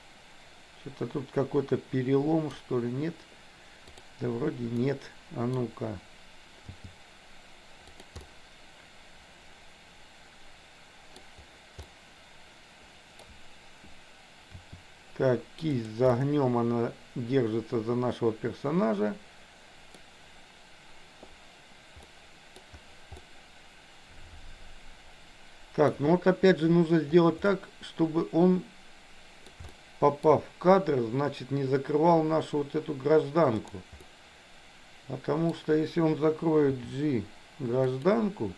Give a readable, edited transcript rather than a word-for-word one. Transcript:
Что-то тут какой-то перелом, что ли, нет? Да вроде нет. А ну-ка. Так, кисть загнем, она держится за нашего персонажа. Так, ну вот опять же нужно сделать так, чтобы он, попав в кадр, значит, не закрывал нашу вот эту гражданку. Потому что если он закроет G гражданку,